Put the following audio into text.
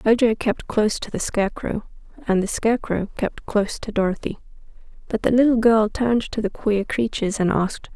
OJ kept close to the Scarecrow, and the Scarecrow kept close to Dorothy. But the little girl turned to the queer creatures and asked,